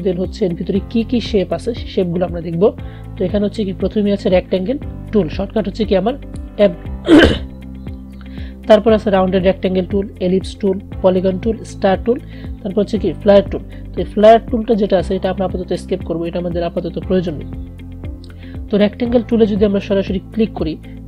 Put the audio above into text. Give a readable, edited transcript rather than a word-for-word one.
দেন হচ্ছে এর ভিতরে কি কি শেপ আছে শেপগুলো আমরা দেখব। তো এখানে হচ্ছে কি প্রথমে আছে রেক্ট্যাঙ্গেল টুল, শর্টকাট হচ্ছে কি আমার এম। তারপর আছে রাউন্ডেড রেক্ট্যাঙ্গেল টুল, এলিপস টুল, পলিগন টুল, স্টার টুল, তারপর হচ্ছে কি ফ্লায়ার টুল। তো এই ফ্লায়ার টুলটা যেটা আছে এটা আমরা আপাতত স্কেপ করব, এটা আমাদের আপাতত প্রয়োজন নেই। তো রেক্ট্যাঙ্গেল টুলে যদি আমরা সরাসরি ক্লিক করি